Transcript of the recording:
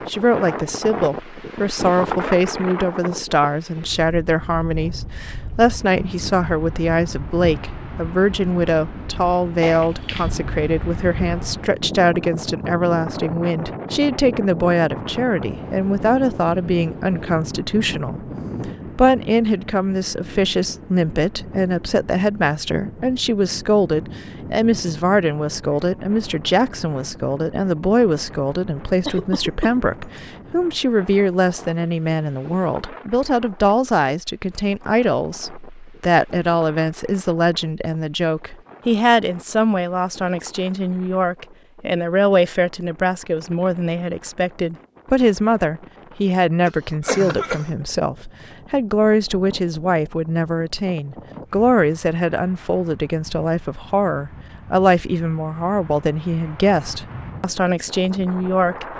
She wrote like the Sibyl. Her sorrowful face moved over the stars and shattered their harmonies. Last night he saw her with the eyes of Blake, a virgin widow, tall, veiled, consecrated, with her hands stretched out against an everlasting wind. She had taken the boy out of charity, and without a thought of being unconstitutional. But in had come this officious limpet and upset the headmaster, and she was scolded, and Mrs. Varden was scolded, and Mr. Jackson was scolded, and the boy was scolded and placed with Mr. Pembroke, whom she revered less than any man in the world. Built out of doll's eyes to contain idols. That, at all events, is the legend and the joke. He had in some way lost on exchange in New York, and the railway fare to Nebraska was more than they had expected. But his mother, he had never concealed it from himself, had glories to which his wife would never attain, glories that had unfolded against a life of horror, a life even more horrible than he had guessed. Lost on exchange in New York,